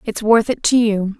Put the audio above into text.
It's worth it to you.